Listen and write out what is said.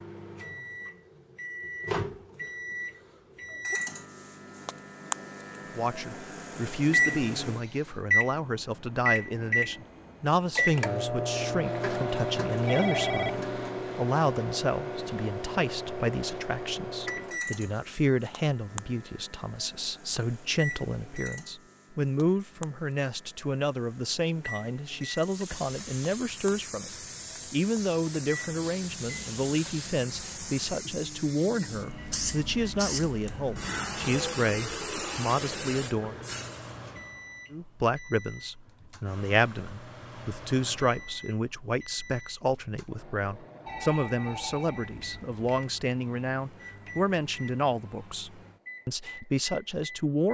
Watch her. Refuse the bees whom I give her, and allow herself to die of inanition. Nava's fingers would shrink from touching any other spider, allow themselves to be enticed by these attractions. They do not fear to handle the beauteous Thomisus, so gentle in appearance. When moved from her nest to another of the same kind, she settles upon it and never stirs from it, even though the different arrangement of the leafy fence be such as to warn her that she is not really at home. She is gray, modestly adorned, 2 black ribbons, and on the abdomen, with 2 stripes in which white specks alternate with brown. Some of them are celebrities of long-standing renown, who are mentioned in all the books, be such as to warn